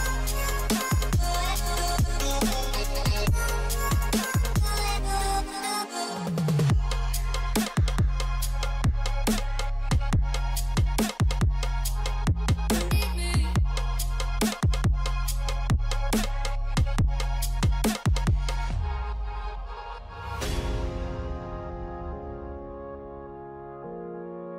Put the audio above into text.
(no speech)